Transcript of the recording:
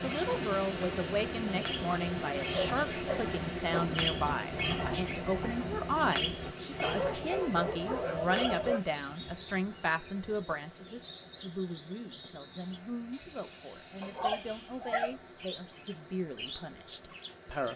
The little girl was awakened next morning by a sharp clicking sound nearby, and opening her eyes, she saw a tin monkey running up and down, a string fastened to a branch of which the Boolooroo tells them whom to vote for, and if they don't obey, they are severely punished. Parrot